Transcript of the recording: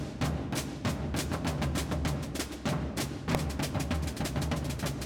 (no speech)